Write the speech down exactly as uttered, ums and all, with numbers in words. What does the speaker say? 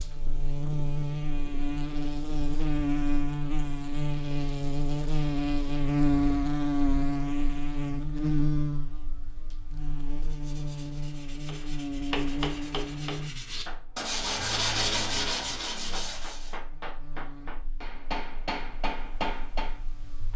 (no speech)